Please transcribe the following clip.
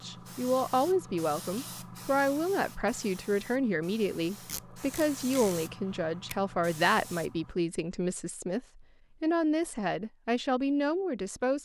You will always be welcome, for I will not press you to return here immediately, because you only can judge how far that might be pleasing to Mrs. Smith, and on this head I shall be no more disposed